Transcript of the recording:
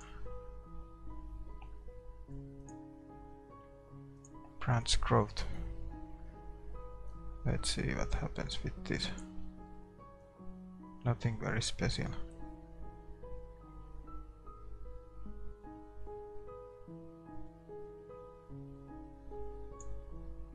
Branch growth. Let's see what happens with this. Nothing very special.